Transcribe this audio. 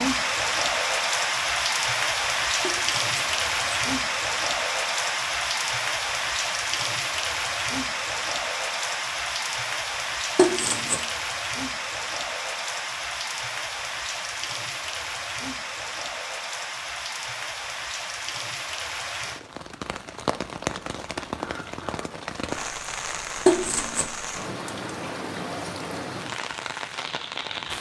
(no speech)